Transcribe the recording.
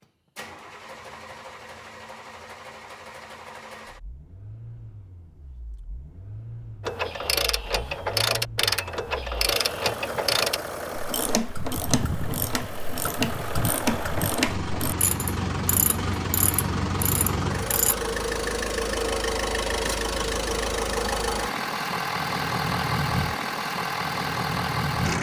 (no speech)